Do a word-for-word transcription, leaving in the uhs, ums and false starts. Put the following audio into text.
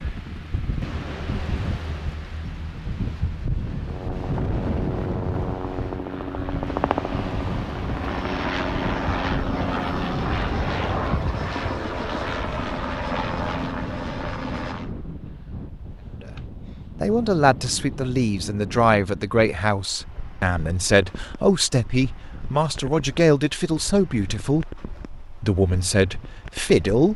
They want a lad to sweep the leaves in the drive at the great house. Anne then said, "Oh, Steppy, Master Roger Gale did fiddle so beautiful." The woman said, "Fiddle?